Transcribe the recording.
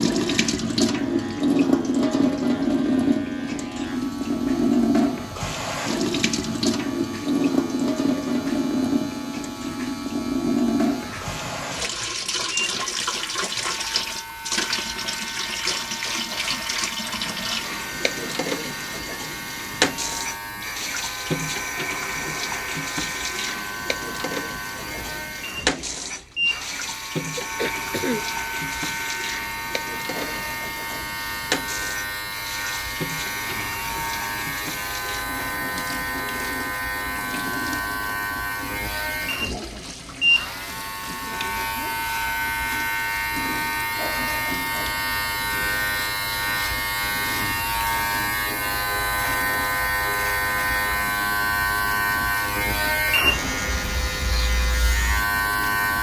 (no speech)